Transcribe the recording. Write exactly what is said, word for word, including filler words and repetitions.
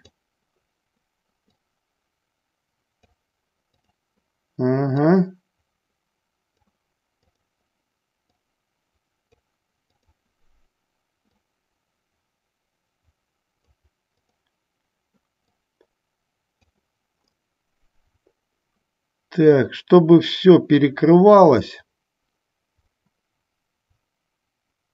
Mm-hmm. Так, чтобы все перекрывалось.